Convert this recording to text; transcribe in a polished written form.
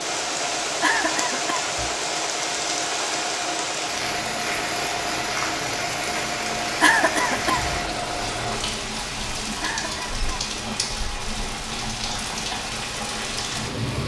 (no speech)